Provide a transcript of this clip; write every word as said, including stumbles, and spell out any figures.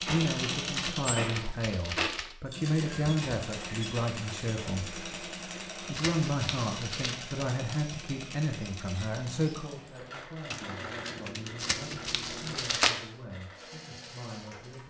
Nina was looking tired and pale, but she made a gallant effort to be bright and cheerful. It wrung my heart to think that I had had to keep anything from her, and so called her quietly.